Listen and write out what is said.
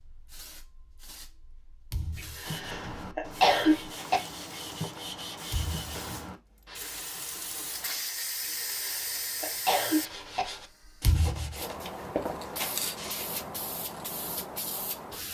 (no speech)